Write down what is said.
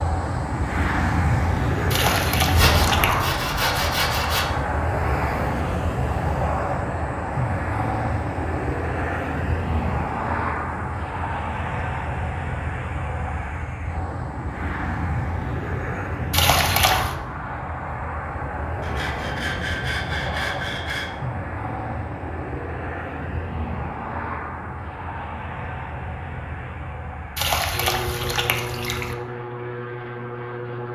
(no speech)